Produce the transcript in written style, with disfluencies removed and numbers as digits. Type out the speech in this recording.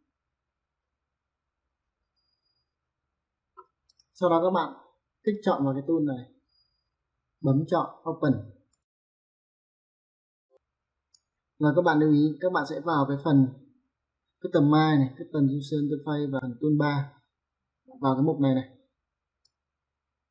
Sau đó các bạn kích chọn vào cái tool này, bấm chọn Open. Rồi các bạn lưu ý, các bạn sẽ vào cái phần Custom này, Custom User Interface và phần Toolbar. Vào cái mục này này.